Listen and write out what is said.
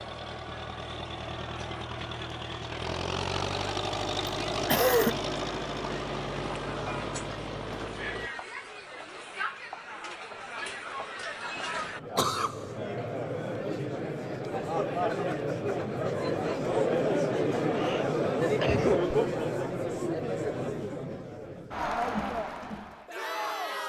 (no speech)